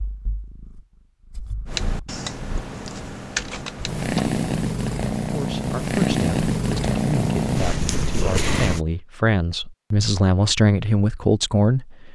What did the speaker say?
Our first step is to communicate that to our family, friends. Mrs. Lamla staring at him with cold scorn.